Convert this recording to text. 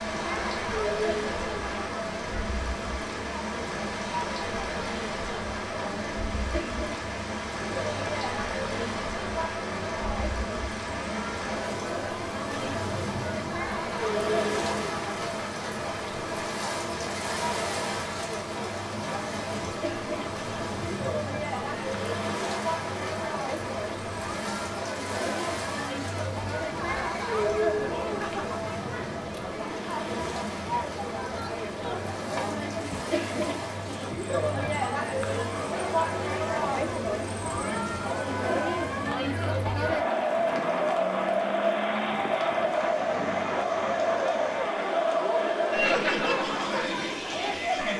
(no speech)